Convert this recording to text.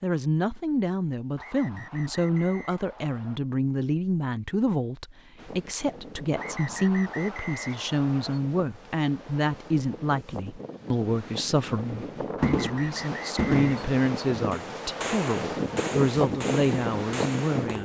There is nothing down there but film, and so no other errand to bring the leading man to the vault except to get some scenes or pieces showing his own work, and that isn't likely. The work is suffering. His recent screen appearances are terrible, the result of late hours and worry.